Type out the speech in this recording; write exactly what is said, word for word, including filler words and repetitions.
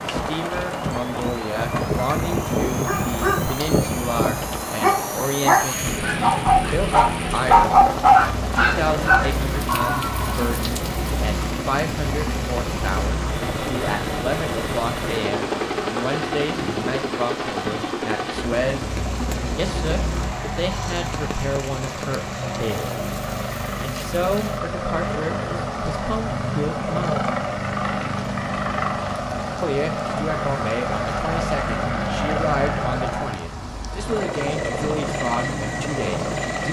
Steamer Mongolia belonging to the Peninsular and Oriental Fleet, built on iron, two thousand eight hundred tons burden and five hundred horsepower, due at eleven o'clock a m on Wednesday, the ninth of October at Suez. Yes, sir, but they had to repair one of her failed, and so her departure was postponed to a month. Clear, due at Bombay on the twenty-second, she arrived on the twentieth. This was a gain of Julie Frog in two days.